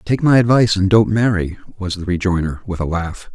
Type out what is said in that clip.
"Take my advice and don't marry," was the rejoinder, with a laugh.